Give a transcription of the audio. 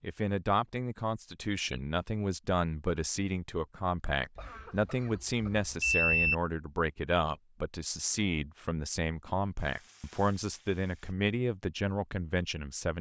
If in adopting the Constitution nothing was done but acceding to a compact, nothing would seem necessary in order to break it up but to secede from the same compact. Informs us that in a committee of the General Convention of